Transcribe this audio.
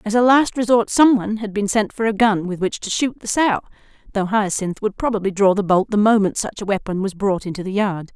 As a last resort, someone had been sent for a gun with which to shoot the sow, though Hyacinth would probably draw the bolt the moment such a weapon was brought into the yard.